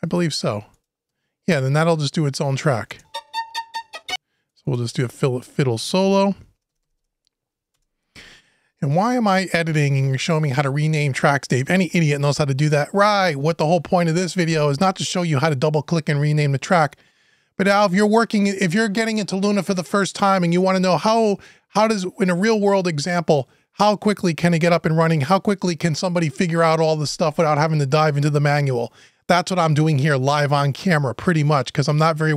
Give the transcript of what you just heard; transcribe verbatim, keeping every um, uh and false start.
I believe so. Yeah, then that'll just do its own track. So we'll just do a fiddle solo. And why am I editing and you're showing me how to rename tracks, Dave? Any idiot knows how to do that. Right. What the whole point of this video is not to show you how to double click and rename the track. But Al, if you're working, if you're getting into Luna for the first time and you want to know how, how does, in a real world example, how quickly can it get up and running? How quickly can somebody figure out all this stuff without having to dive into the manual? That's what I'm doing here live on camera pretty much, because I'm not very